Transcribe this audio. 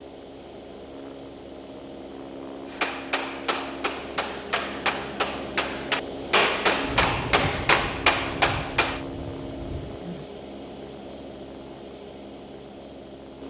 (no speech)